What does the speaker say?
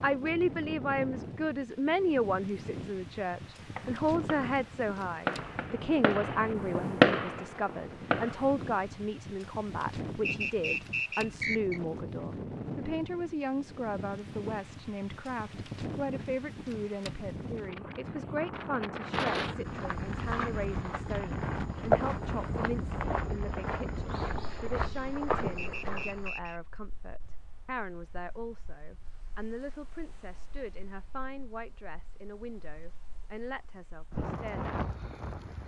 I really believe I am as good as many a one who sits in the church and holds her head so high. The king was angry when the deed was discovered and told Guy to meet him in combat, which he did, and slew Morgador. The painter was a young scrub out of the west named Kraft, who had a favourite food and a pet theory. It was great fun to shred citron and tan the raisin stones, and help chop the mincemeat in the big kitchen, with its shining tin and general air of comfort. Karen was there also, and the little princess stood in her fine white dress in a window and let herself be stared at.